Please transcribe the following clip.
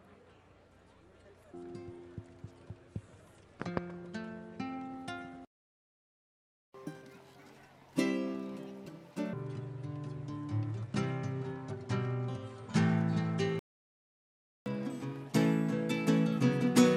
(no speech)